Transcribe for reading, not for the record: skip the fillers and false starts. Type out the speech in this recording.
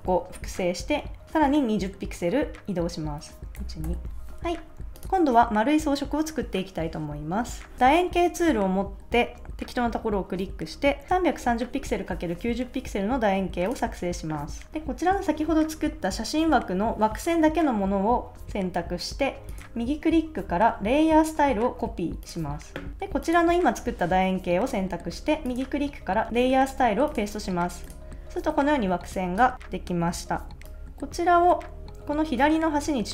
を複製してさらに20ピクセル移動します。1、2、はい。今度は丸い装飾を作っていきたいと思います。楕円形ツールを持って適当なところをクリックして330ピクセル ×90 ピクセルの楕円形を作成します。でこちらの先ほど作った写真枠の枠線だけのものを選択して右クリックからレイヤースタイルをコピーします。でこちらの今作った楕円形を選択して右クリックからレイヤースタイルをペーストします。そうするとこのように枠線ができました。こちらをこの左の端に